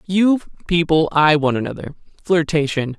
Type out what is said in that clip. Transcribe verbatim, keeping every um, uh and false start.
You people eye one another. Flirtation.